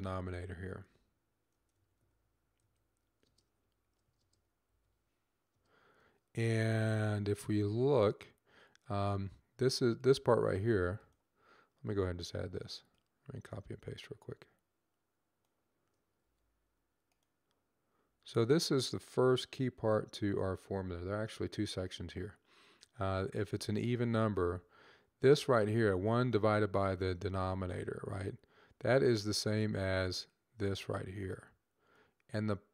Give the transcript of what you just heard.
denominator here. And if we look, this part right here, let me go ahead and just add this. Let me copy and paste real quick. So this is the first key part to our formula. There are actually two sections here. If it's an even number, this right here, 1 divided by the denominator, right? That is the same as this right here. And the